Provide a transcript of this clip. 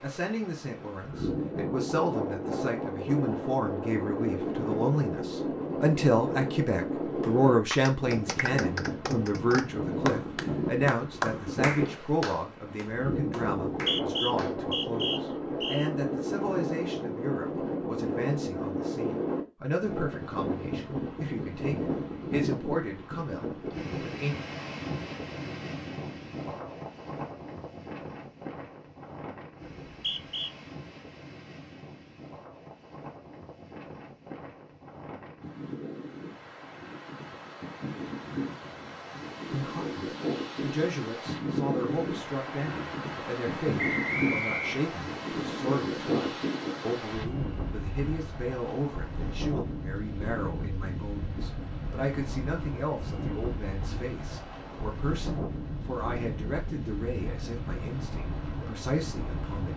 Ascending the St. Lawrence, it was seldom that the sight of a human form gave relief to the loneliness, until at Quebec the roar of Champlain's cannon from the verge of the cliff announced that the savage prologue of the American drama was drawing to a close, and that the civilization of Europe was advancing on the scene. Another perfect combination, if you can take it, is imported Kummel. In cotton, the Jesuits saw their hopes struck down, and their faith, though not shaken, was sorely tried. O blue, with a hideous veil over it that chilled the very marrow in my bones. But I could see nothing else of the old man's face or person, for I had directed the ray as if by instinct precisely upon the